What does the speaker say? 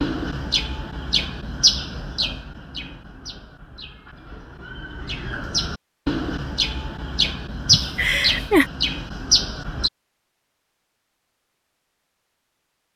(no speech)